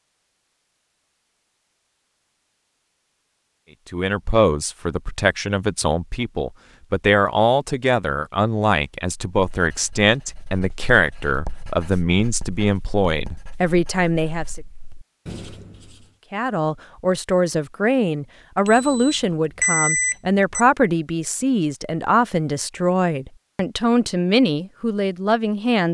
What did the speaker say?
to interpose for the protection of its own people, but they are altogether unlike as to both their extent and the character of the means to be employed. Every time they have cattle or stores of grain, a revolution would come and their property be seized and often destroyed. Tone to many who laid loving hands